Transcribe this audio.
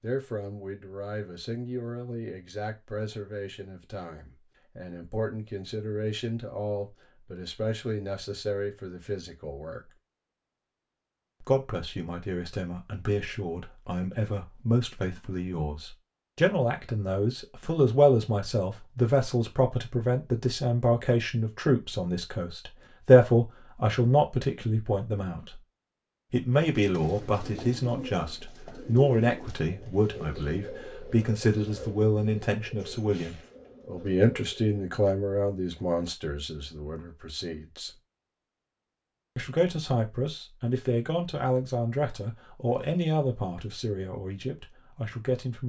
Therefrom we derive a singularly exact preservation of time, an important consideration to all, but especially necessary for the physical work. God bless you, my dearest Emma, and be assured I am ever most faithfully yours. General Acton knows, full as well as myself, the vessels proper to prevent the disembarkation of troops on this coast. Therefore I shall not particularly point them out. It may be law, but it is not just, nor in equity would, I believe, be considered as the will and intention of Sir William. It will be interesting to climb around these monsters as the winter proceeds. I shall go to Cyprus, and if they are gone to Alexandretta or any other part of Syria or Egypt, I shall get information.